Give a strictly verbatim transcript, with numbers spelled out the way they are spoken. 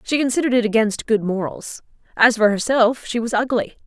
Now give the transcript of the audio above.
She considered it against good morals. As for herself, she was ugly.